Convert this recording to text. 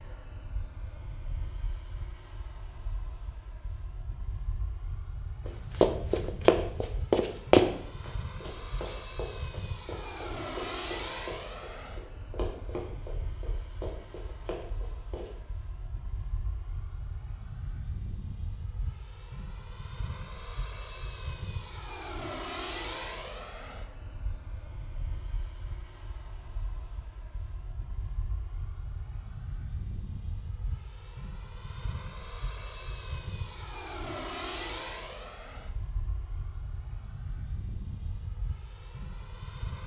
(no speech)